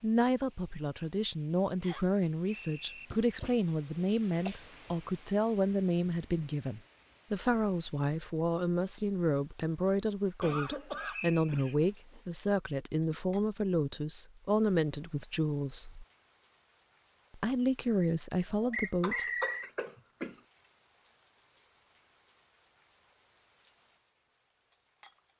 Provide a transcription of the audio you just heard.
Neither popular tradition nor antiquarian research could explain what the name meant or could tell when the name had been given. The pharaoh's wife wore a muslin robe embroidered with gold, and on her wig a circlet in the form of a lotus ornamented with jewels. Idly curious, I followed the boat